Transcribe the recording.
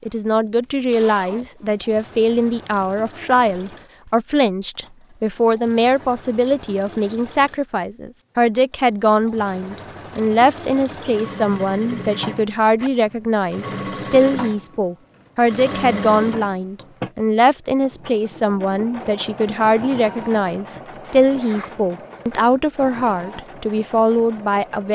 It is not good to realize that you have failed in the hour of trial or flinched before the mere possibility of making sacrifices. Her Dick had gone blind and left in his place someone that she could hardly recognize till he spoke. Her Dick had gone blind and left in his place someone that she could hardly recognize till he spoke. And out of her heart to be followed by a